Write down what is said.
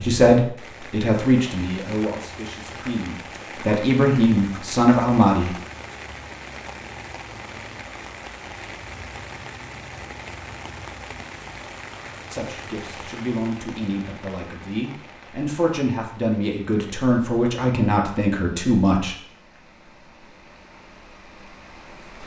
She said, "It hath reached me, O auspicious Queen, that Ibrahim, son of al-Mahdi, such gifts should belong to any but the like of thee, and fortune hath done me a good turn for which I cannot thank her too much."